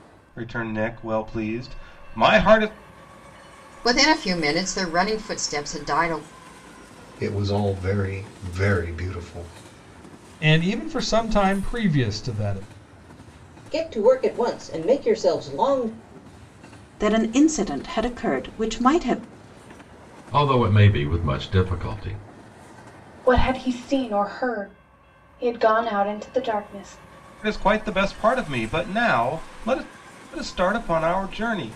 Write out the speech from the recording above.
returned Nick, well pleased. My heart is... Within a few minutes, their running footsteps had died away. It was all very, very beautiful. And even for some time previous to that. Get to work at once and make yourselves long... That an incident had occurred which might have... Although it may be with much difficulty. What had he seen or heard? He had gone out into the darkness. It is quite the best part of me, but now, let us start upon our journey.